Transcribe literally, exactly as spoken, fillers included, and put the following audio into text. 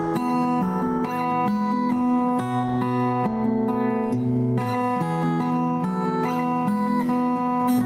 (no speech)